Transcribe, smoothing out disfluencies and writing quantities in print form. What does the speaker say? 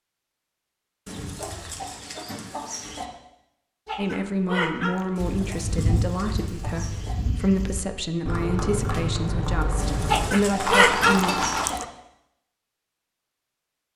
I became every moment more and more interested and delighted with her, from the perception that my anticipations were just, and that I felt